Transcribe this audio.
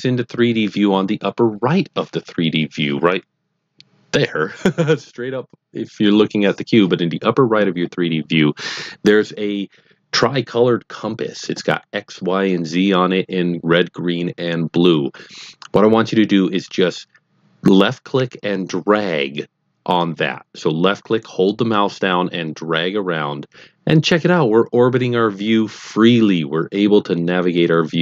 into 3D view on the upper right of the 3D view, right there, straight up if you're looking at the cube, but in the upper right of your 3D view, there's a tricolored compass. It's got X, Y, and Z on it in red, green, and blue. What I want you to do is just left click and drag on that. So left click, hold the mouse down and drag around, and check it out. We're orbiting our view freely. We're able to navigate our view